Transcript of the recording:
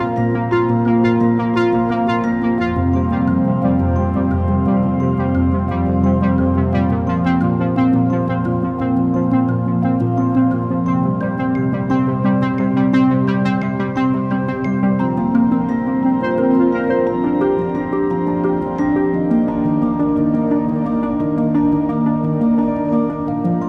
(no speech)